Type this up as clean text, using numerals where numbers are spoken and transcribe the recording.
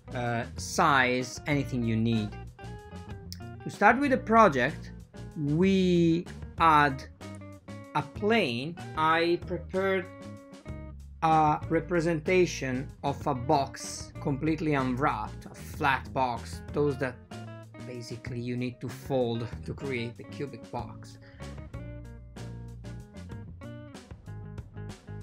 size, anything you need. To start with the project, we add a plane. I prepared a representation of a box completely unwrapped, a flat box, those that basically you need to fold to create the cubic box.